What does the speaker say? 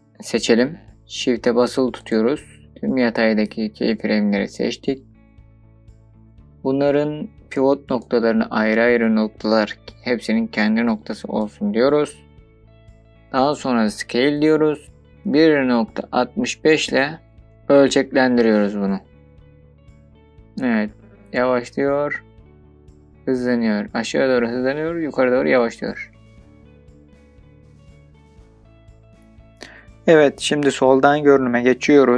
seçelim. Shift'e basılı tutuyoruz. Tüm yataydaki keyframe'leri seçtik. Bunların pivot noktalarını ayrı ayrı noktalar, hepsinin kendi noktası olsun diyoruz. Daha sonra scale diyoruz. 1.65 ile ölçeklendiriyoruz bunu. Evet, yavaşlıyor, hızlanıyor, aşağı doğru hızlanıyor, yukarı doğru yavaşlıyor. Evet, şimdi soldan görünüme geçiyoruz.